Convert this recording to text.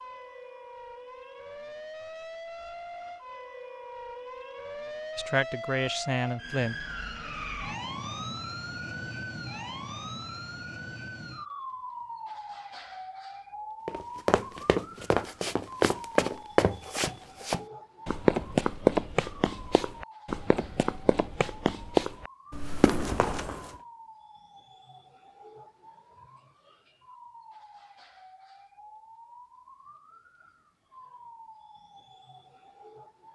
Extract the grayish sand and flint.